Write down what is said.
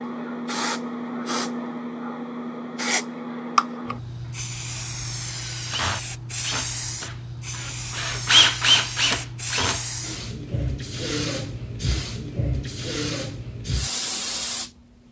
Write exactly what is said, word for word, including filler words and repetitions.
(no speech)